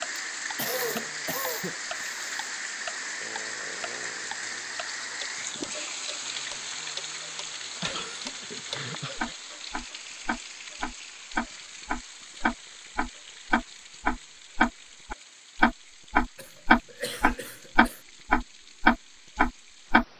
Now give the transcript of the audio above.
(no speech)